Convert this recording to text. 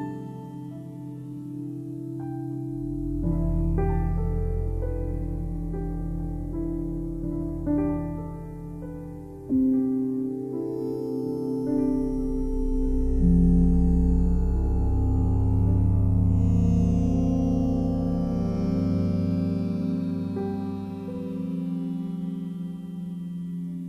(no speech)